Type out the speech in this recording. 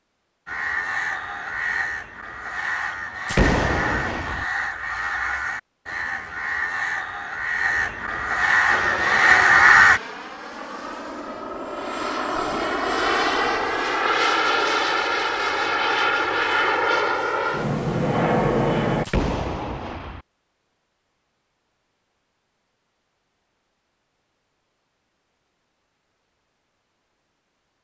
(no speech)